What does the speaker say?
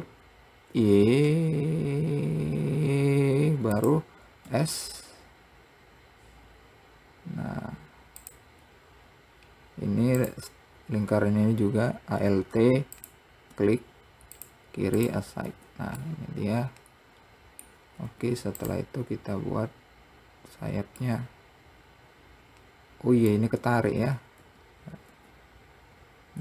Y baru S. Nah, ini lingkaran ini juga ALT, klik kiri aside. Nah, ini dia. Oke, setelah itu kita buat sayapnya. Oh iya, ini ketarik ya.